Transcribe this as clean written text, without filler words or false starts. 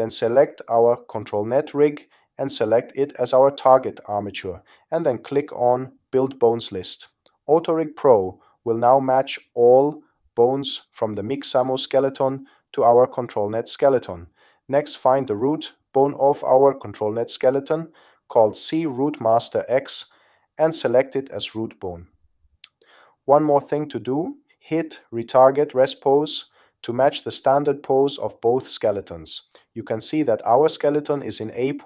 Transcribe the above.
then select our ControlNet rig and select it as our target armature, and then click on Build Bones List. AutoRig Pro will now match all bones from the Mixamo skeleton to our ControlNet skeleton. Next, find the root bone of our ControlNet skeleton, called cRootMaster X, and select it as root bone. One more thing to do, hit Retarget Rest Pose to match the standard pose of both skeletons. You can see that our skeleton is in A